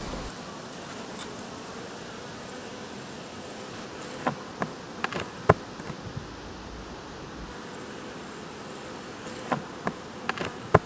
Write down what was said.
(no speech)